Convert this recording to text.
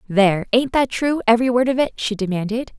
There, ain't that true, every word of it?" she demanded.